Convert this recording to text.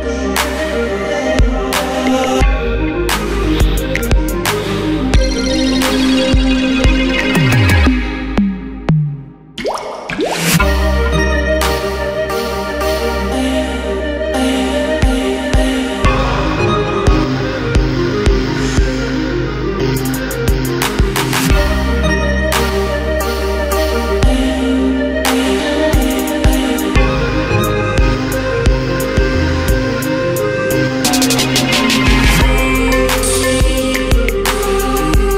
(no speech)